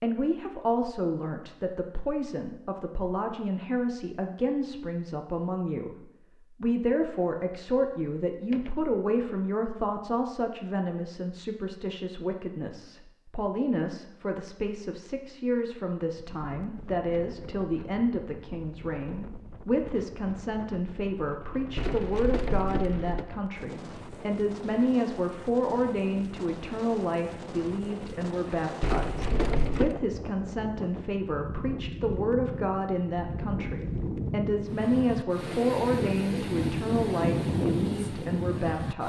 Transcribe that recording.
And we have also learnt that the poison of the Pelagian heresy again springs up among you. We therefore exhort you that you put away from your thoughts all such venomous and superstitious wickedness. Paulinus, for the space of 6 years from this time, that is, till the end of the king's reign, with his consent and favor, preached the word of God in that country, and as many as were foreordained to eternal life believed and were baptized. With his consent and favor, preached the word of God in that country, and as many as were foreordained to eternal life believed and were baptized.